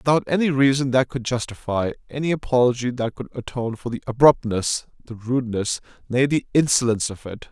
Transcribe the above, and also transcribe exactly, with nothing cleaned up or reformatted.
without any reason that could justify, any apology that could atone for the abruptness, the rudeness, nay, the insolence of it.